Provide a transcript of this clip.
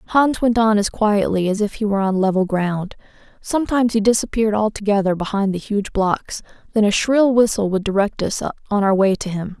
Hans went on as quietly as if he were on level ground. Sometimes he disappeared altogether behind the huge blocks, then a shrill whistle would direct us on our way to him.